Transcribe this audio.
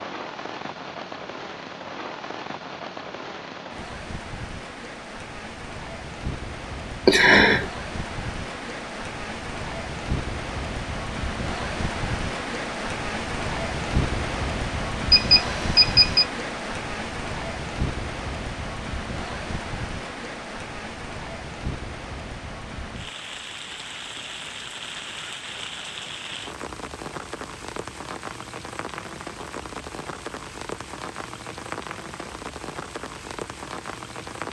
(no speech)